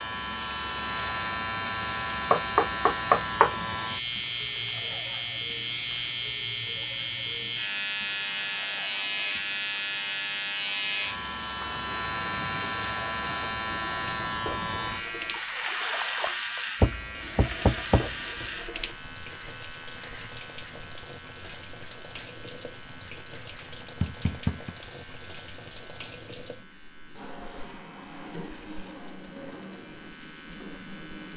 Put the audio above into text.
(no speech)